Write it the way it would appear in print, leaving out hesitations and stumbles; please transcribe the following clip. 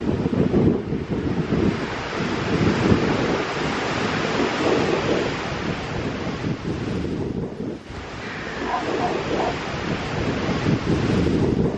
(no speech)